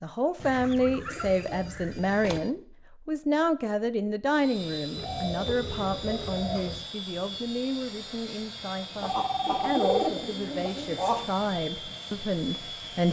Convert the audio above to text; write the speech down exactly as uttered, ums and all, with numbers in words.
The whole family, save absent Marion, was now gathered in the dining room, another apartment on whose physiognomy were written in cipher the annals of the vivacious tribe. Opened, and